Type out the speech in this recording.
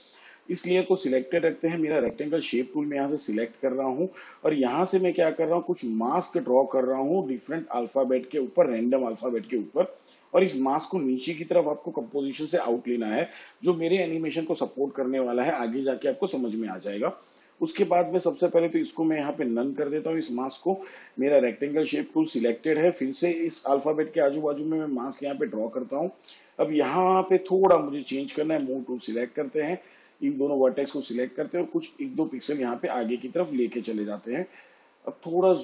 इसलिए को सिलेक्टेड रखते हैं। मेरा रेक्टेंगल शेप टूल में यहाँ से सिलेक्ट कर रहा हूँ और यहाँ से मैं क्या कर रहा हूँ, कुछ मास्क ड्रॉ कर रहा हूँ डिफरेंट अल्फाबेट के ऊपर, रैंडम अल्फाबेट के ऊपर। और इस मास्क को नीचे की तरफ आपको कंपोजिशन से आउट लेना है, जो मेरे एनिमेशन को सपोर्ट करने वाला है, आगे जाके आपको समझ में आ जाएगा। उसके बाद में सबसे पहले तो इसको मैं यहाँ पे नन कर देता हूँ। इस मास्क को, मेरा रेक्टेंगल शेप टूल सिलेक्टेड है। फिर से इस अल्फाबेट के आजू बाजू में मैं मास्क यहाँ पे ड्रॉ करता हूँ। अब यहाँ पे थोड़ा मुझे चेंज करना है, मूव टूल सिलेक्ट करते हैं, इन दोनों वर्टेक्स को सिलेक्ट करते हैं और कुछ 1-2 पिक्सल यहाँ पे आगे की तरफ लेके चले जाते हैं। अब थोड़ा